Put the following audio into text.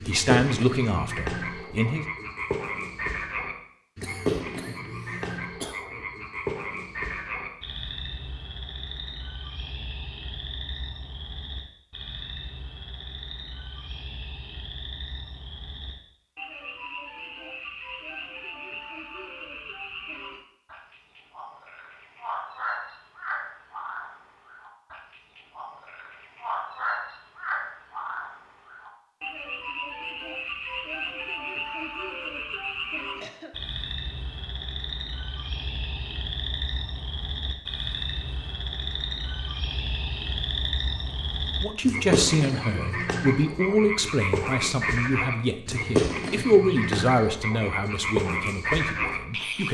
He stands looking after. In his... What you've just seen and heard will be all explained by something you have yet to hear. If you're really desirous to know how Miss Wynne became acquainted with him, you can